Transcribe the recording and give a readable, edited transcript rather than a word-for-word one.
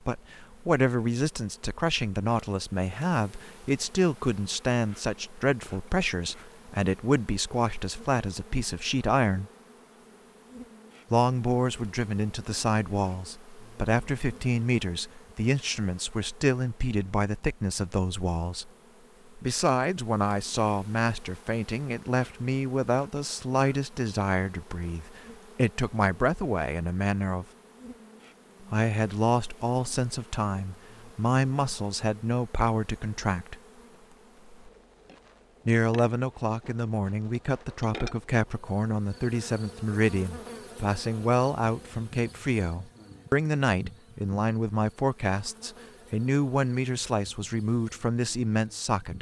But whatever resistance to crushing the Nautilus may have, it still couldn't stand such dreadful pressures, and it would be squashed as flat as a piece of sheet iron. Long bores were driven into the side walls, but after 15 meters, the instruments were still impeded by the thickness of those walls. Besides, when I saw Master fainting, it left me without the slightest desire to breathe. It took my breath away in a manner of... I had lost all sense of time. My muscles had no power to contract. Near 11 o'clock in the morning, we cut the Tropic of Capricorn on the 37th meridian, passing well out from Cape Frio. During the night, in line with my forecasts, a new 1-meter slice was removed from this immense socket.